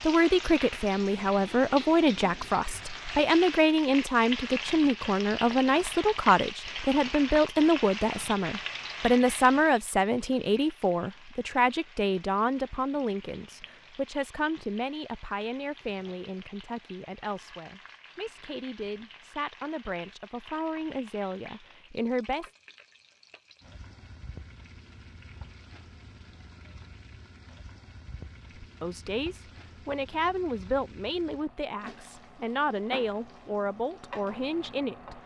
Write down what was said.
The worthy Cricket family, however, avoided Jack Frost by emigrating in time to the chimney corner of a nice little cottage that had been built in the wood that summer. But in the summer of 1784, the tragic day dawned upon the Lincolns, which has come to many a pioneer family in Kentucky and elsewhere. Miss Katy Did sat on the branch of a flowering azalea in her best those days, when a cabin was built mainly with the axe, and not a nail, or a bolt, or hinge in it,